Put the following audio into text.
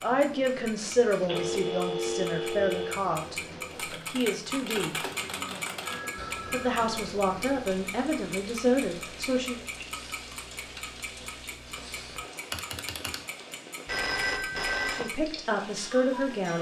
I'd give considerable to see the old sinner fairly carved. He is too deep. But the house was locked up and evidently deserted, so she... She picked up the skirt of her gown